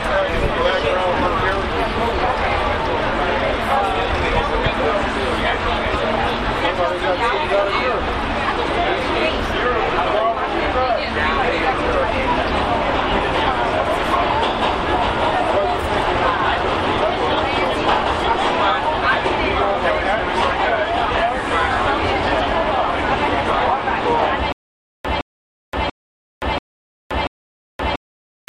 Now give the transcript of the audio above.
(no speech)